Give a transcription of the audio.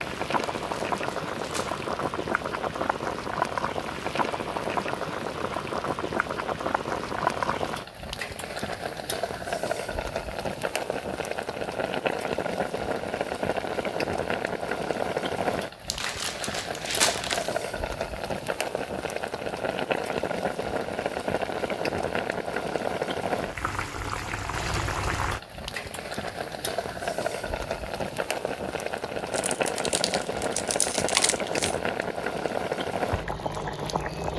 (no speech)